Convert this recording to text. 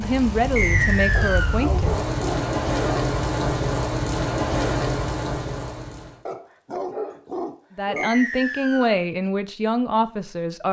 him readily to make her acquaintance. That unthinking way in which young officers are